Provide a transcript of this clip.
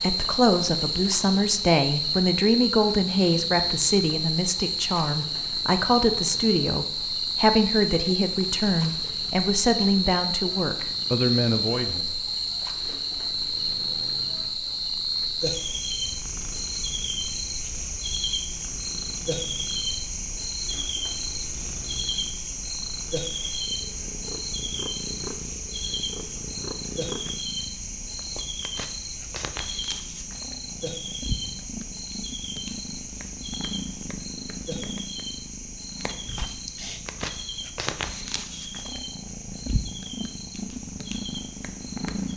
At the close of a blue summer's day, when the dreamy golden haze wrapped the city in a mystic charm, I called at the studio, having heard that he had returned and was settling down to work. Other men avoid him.